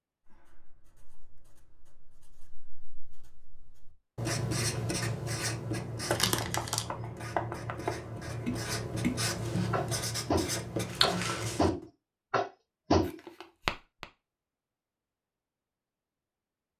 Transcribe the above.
(no speech)